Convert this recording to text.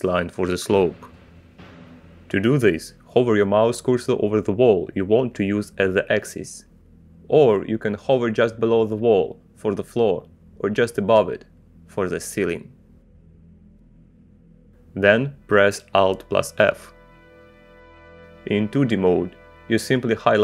line for the slope. To do this, hover your mouse cursor over the wall you want to use as the axis. Or you can hover just below the wall for the floor, or just above it for the ceiling. Then press Alt+F. In 2D mode, you simply highlight